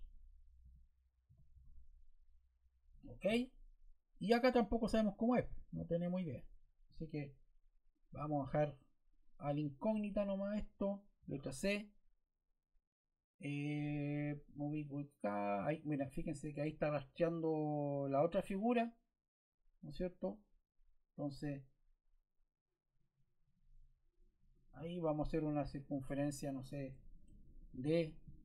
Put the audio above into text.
Ok. Y acá tampoco sabemos cómo es. No tenemos idea. Así que vamos a dejar al incógnita nomás esto. Letra C. Ahí, mira, fíjense que ahí está rastreando la otra figura, ¿no es cierto? Entonces ahí vamos a hacer una circunferencia, no sé, de